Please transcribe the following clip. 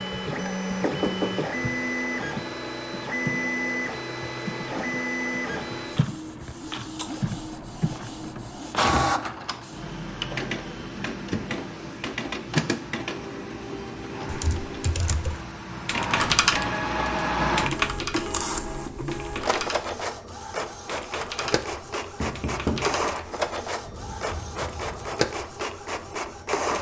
(no speech)